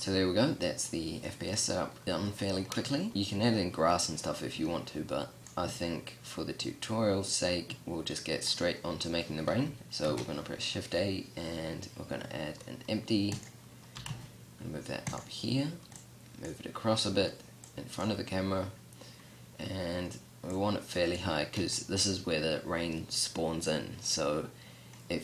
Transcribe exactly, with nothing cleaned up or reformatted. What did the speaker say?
So there we go, that's the F P S setup done fairly quickly. You can add in grass and stuff if you want to, but I think for the tutorial's sake, we'll just get straight onto making the brain. So we're going to press Shift A and we're going to add an empty, and move that up here, move it across a bit in front of the camera, and we want it fairly high because this is where the rain spawns in. So if